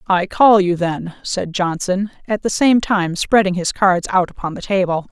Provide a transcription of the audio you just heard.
"I call you, then," said Johnson, at the same time spreading his cards out upon the table.